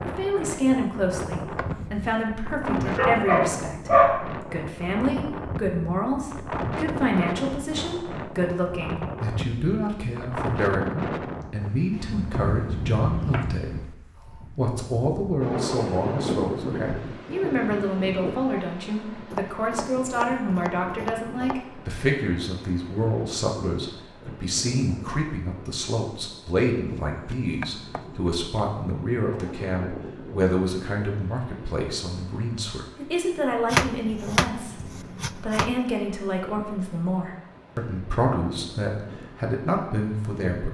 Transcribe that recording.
The family scanned him closely and found him perfect in every respect. Good family, good morals, good financial position, good looking. And you do not care for Derringer and mean to encourage John Loveday. What's all the world so long as Rose are happy? You remember little Mabel Fuller, don't you? The courts girl's daughter whom our doctor doesn't like? The figures of these rural sutlers could be seen creeping up the slopes, blading like bees, to a spot in the rear of the camp where there was a kind of marketplace on the greensward. It isn't that I like him any the less, but I am getting to like orphans the more. Certain produce that, had it not been for their